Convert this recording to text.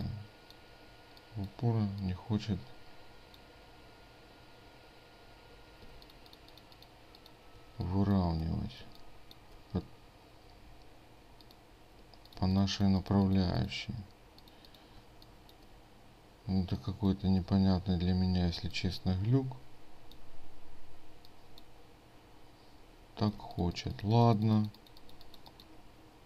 в упор не хочет выравнивать по нашей направляющей. Это какой-то непонятный для меня, если честно, глюк. Так хочет. Ладно.